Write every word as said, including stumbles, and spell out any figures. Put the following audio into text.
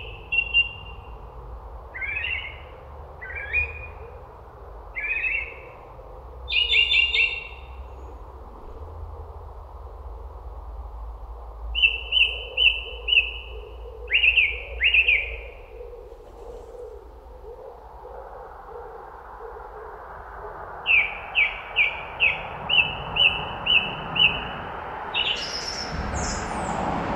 (no speech)